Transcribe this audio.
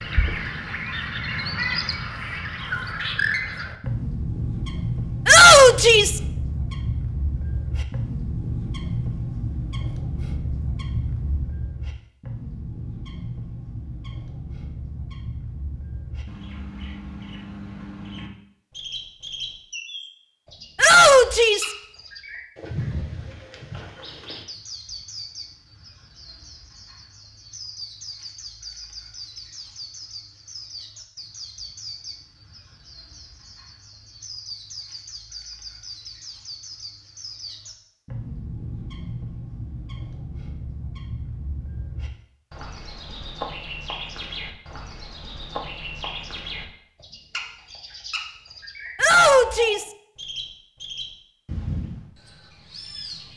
Oh, jeez! Oh, jeez! Jeez!